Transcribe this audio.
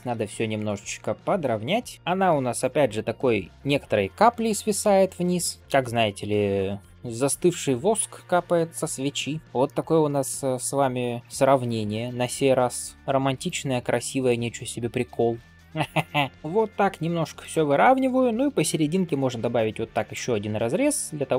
Надо все немножечко подровнять. Она у нас опять же такой некоторой каплей свисает вниз. Как знаете ли, застывший воск капает со свечи. Вот такое у нас с вами сравнение. На сей раз романтичное, красивое, ничего себе прикол. Вот так немножко все выравниваю. Ну и посерединке можно добавить вот так еще один разрез для того,